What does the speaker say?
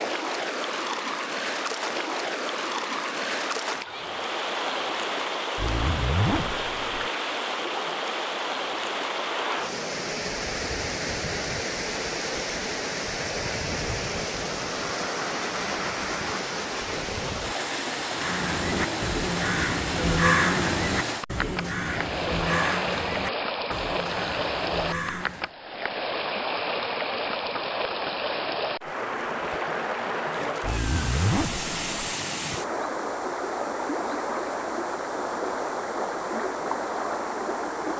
(no speech)